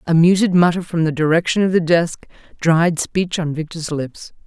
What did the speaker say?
A muted mutter from the direction of the desk dried speech on Victor's lips.